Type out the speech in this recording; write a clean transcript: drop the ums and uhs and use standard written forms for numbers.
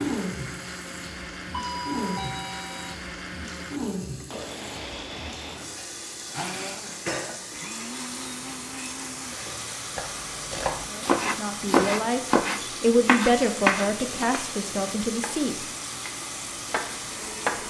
Not be realized, it would be better for her to cast herself into the sea.